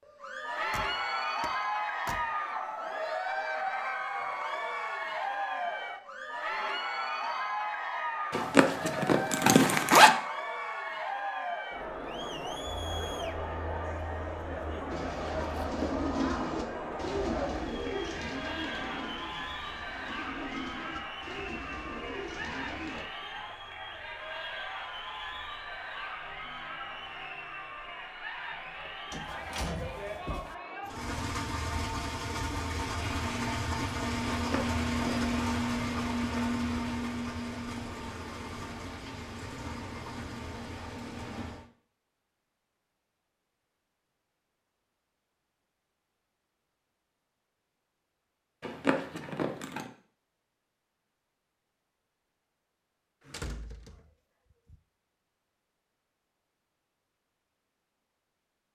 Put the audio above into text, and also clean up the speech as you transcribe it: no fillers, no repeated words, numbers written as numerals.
(no speech)